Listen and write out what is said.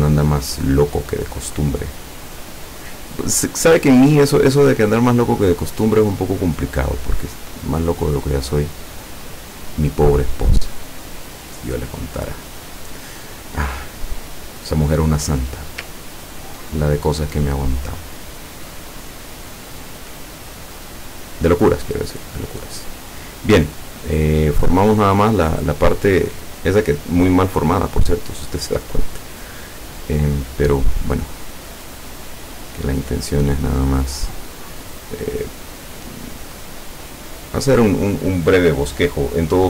anda más loco que de costumbre. Pues, sabe que en mí eso de que andar más loco que de costumbre es un poco complicado, porque es más loco de lo que ya soy. Mi pobre esposa, si yo le contara. Esa mujer es una santa, la de cosas que me ha aguantado. De locuras, quiero decir, de locuras. Bien, formamos nada más la parte, esa que es muy mal formada, por cierto, si usted se da cuenta. Pero bueno, que la intención es nada más hacer un breve bosquejo. En todo